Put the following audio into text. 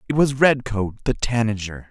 It was Redcoat the Tanager.